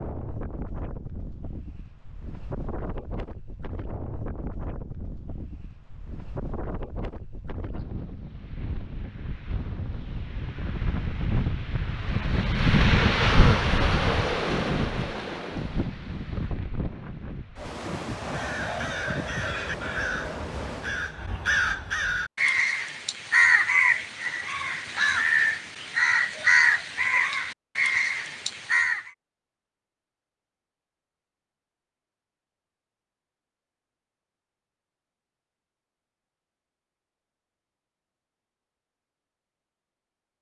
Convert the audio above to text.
(no speech)